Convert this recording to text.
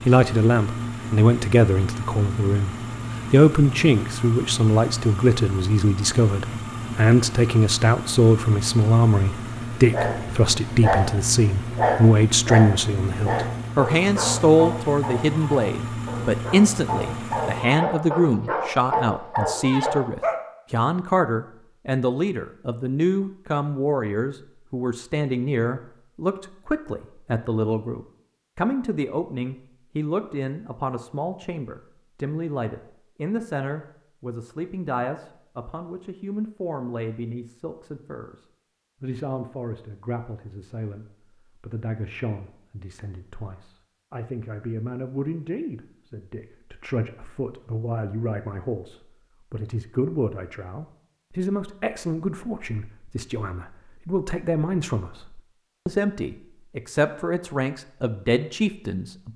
He lighted a lamp, and they went together into the corner of the room. The open chink through which some light still glittered was easily discovered, and, taking a stout sword from his small armoury, Dick thrust it deep into the seam, and weighed strenuously on the hilt. Her hand stole toward the hidden blade, but instantly the hand of the groom shot out and seized her wrist. Jon Carter and the leader of the new-come warriors, who were standing near, looked quickly at the little group. Coming to the opening, he looked in upon a small chamber, dimly lighted. In the center was a sleeping dais, upon which a human form lay beneath silks and furs. The disarmed Forrester grappled his assailant, but the dagger shone and descended twice. "I think I be a man of wood indeed," said Dick, "to trudge afoot the while you ride my horse. But it is good wood, I trow." "It is a most excellent good fortune, this Joanna. It will take their minds from us." It was empty, except for its ranks of dead chieftains